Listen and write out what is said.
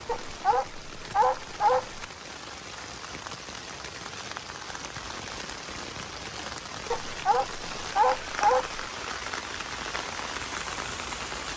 (no speech)